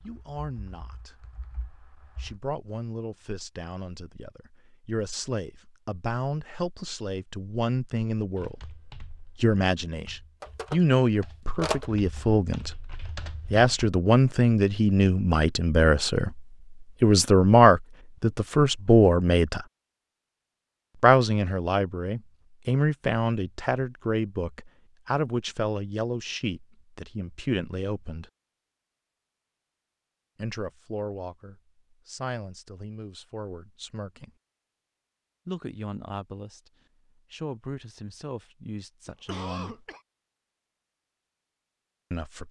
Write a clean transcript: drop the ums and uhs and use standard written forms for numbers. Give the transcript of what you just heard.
You are not. She brought one little fist down onto the other. You're a slave, a bound, helpless slave to one thing in the world. Your imagination. You know you're perfectly effulgent. He asked her the one thing that he knew might embarrass her. It was the remark that the first Boer made. Browsing in her library, Amory found a tattered gray book, out of which fell a yellow sheet that he impudently opened. Enter a floor walker, silence till he moves forward, smirking. Look at yon arbalist. Sure Brutus himself used such an one. Enough for